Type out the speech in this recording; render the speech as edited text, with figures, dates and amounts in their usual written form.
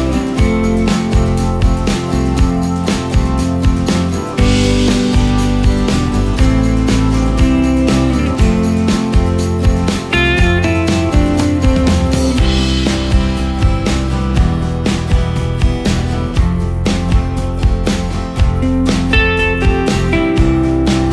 (no speech)